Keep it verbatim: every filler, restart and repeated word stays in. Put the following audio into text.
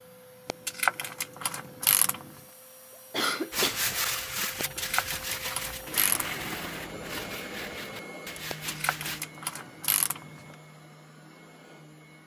(no speech)